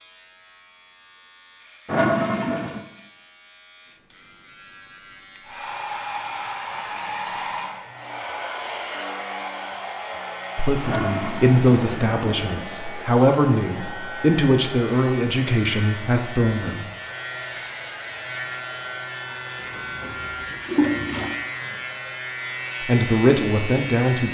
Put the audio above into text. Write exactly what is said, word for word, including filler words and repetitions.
Simplicity in those establishments, however new, into which their early education has thrown them. And the writ was sent down to